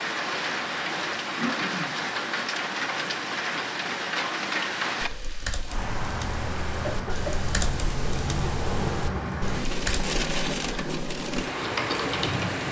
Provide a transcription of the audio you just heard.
(no speech)